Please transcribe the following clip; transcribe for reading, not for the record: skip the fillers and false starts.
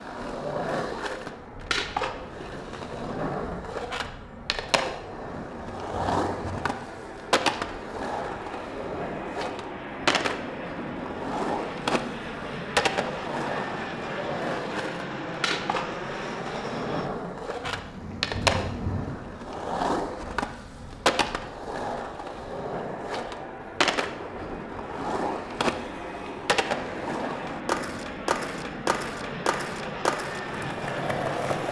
(no speech)